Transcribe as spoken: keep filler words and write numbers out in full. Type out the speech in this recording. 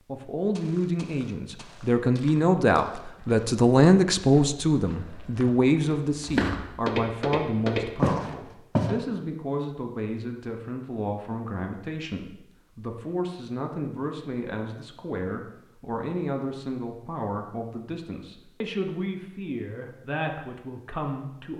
Of all the moving agents, there can be no doubt that to the land exposed to them, the waves of the sea are by far the most powerful. This is because it obeys a different law from gravitation. The force is not inversely as the square or any other single power of the distance. Why should we fear that which will come to